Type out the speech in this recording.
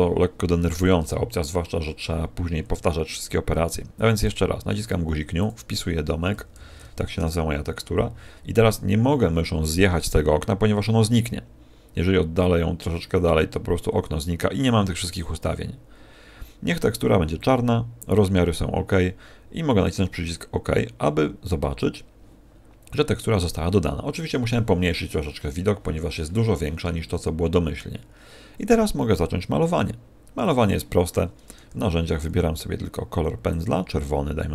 To lekko denerwująca opcja, zwłaszcza, że trzeba później powtarzać wszystkie operacje. A więc jeszcze raz, naciskam guzik New, wpisuję domek, tak się nazywa moja tekstura i teraz nie mogę myszą zjechać z tego okna, ponieważ ono zniknie. Jeżeli oddalę ją troszeczkę dalej, to po prostu okno znika i nie mam tych wszystkich ustawień. Niech tekstura będzie czarna, rozmiary są OK i mogę nacisnąć przycisk OK, aby zobaczyć, że tekstura została dodana. Oczywiście musiałem pomniejszyć troszeczkę widok, ponieważ jest dużo większa niż to, co było domyślnie. I teraz mogę zacząć malowanie. Malowanie jest proste. W narzędziach wybieram sobie tylko kolor pędzla, czerwony dajmy